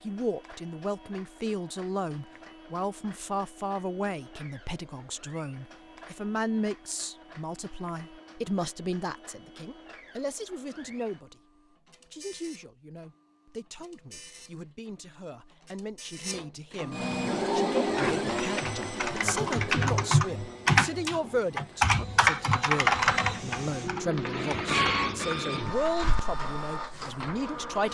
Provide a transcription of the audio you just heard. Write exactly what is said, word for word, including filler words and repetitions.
He walked in the welcoming fields alone, while from far, far away came the pedagogue's drone. If a man makes multiply... It must have been that, said the king, unless it was written to nobody, which isn't usual, you know. They told me you had been to her and mentioned me to him. She got a good character, but said I could not swim. Consider your verdict, said to the drill, in a low, trembling voice. It saves a world of trouble, you know, as we needn't try to